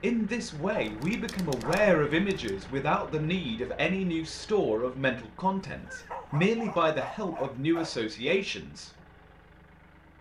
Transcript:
In this way, we become aware of images without the need of any new store of mental content, merely by the help of new associations.